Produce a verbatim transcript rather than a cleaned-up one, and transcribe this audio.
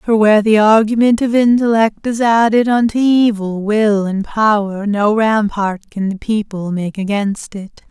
For where the argument of intellect is added unto evil will and power, no rampart can the people make against it.